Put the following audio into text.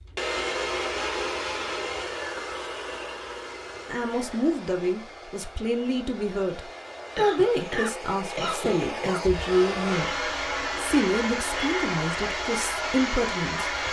Amos moved away, was plainly to be heard. "Are they?" Chris asked of Sally as they drew near. Celia looked scandalized at Chris' impertinence.